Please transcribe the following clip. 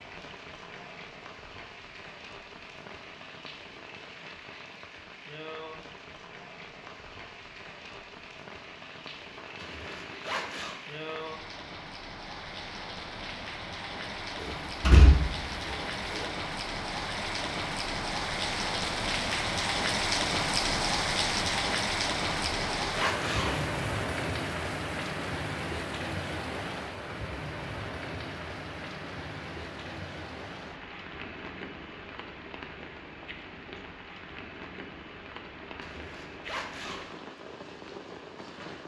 (no speech)